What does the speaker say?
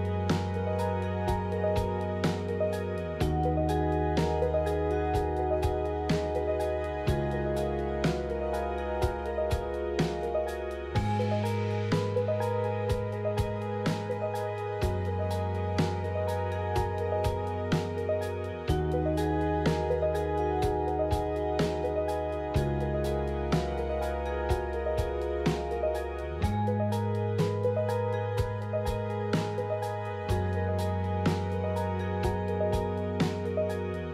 (no speech)